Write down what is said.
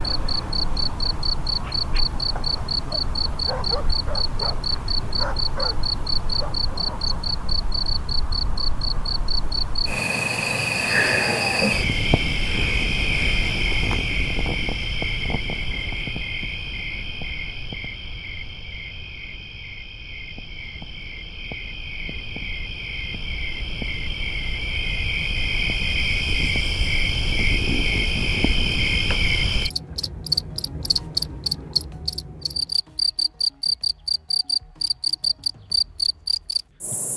(no speech)